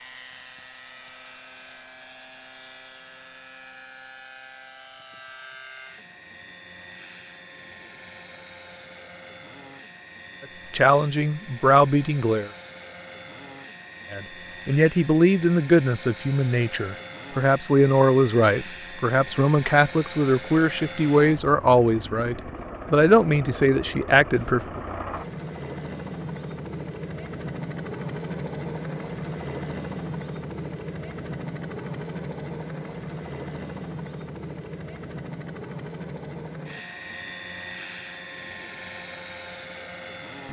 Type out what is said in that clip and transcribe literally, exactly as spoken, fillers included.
challenging, browbeating glare. And yet he believed in the goodness of human nature. Perhaps Leonora was right. Perhaps Roman Catholics with their queer, shifty ways are always right. But I don't mean to say that she acted perfectly.